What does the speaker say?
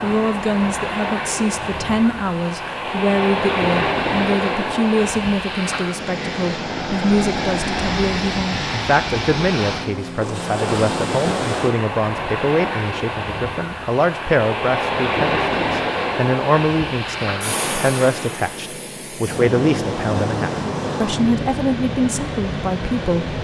The roar of guns that had not ceased for 10 hours wearied the ear and gave a peculiar significance to the spectacle, as music does to tableau vivant. In fact, a good many of Katie's presents had to be left at home, including a bronze paperweight in the shape of a griffin, a large pair of brass screw candlesticks, and an ormolu inkstand with 10 rests attached, which weighed at least 1.5 pounds. The question had evidently been settled by people